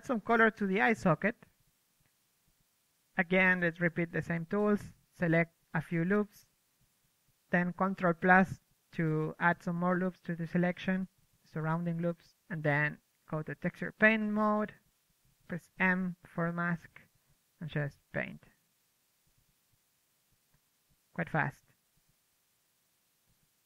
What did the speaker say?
some color to the eye socket. Again, let's repeat the same tools. Select a few loops, then Ctrl+ to add some more loops to the selection, surrounding loops, and then go to texture paint mode, press M for mask, and just paint. Quite fast.